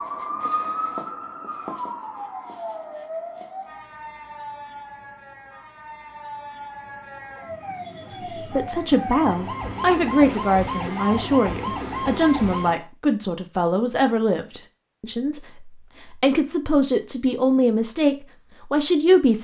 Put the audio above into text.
But such a belle! I have a great regard for him, I assure you. A gentleman-like, good sort of fellow as ever lived. And could suppose it to be only a mistake. Why should you be